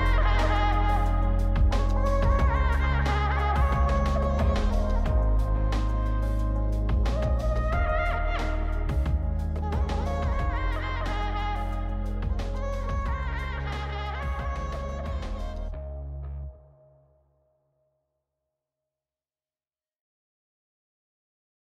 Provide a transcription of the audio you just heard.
(no speech)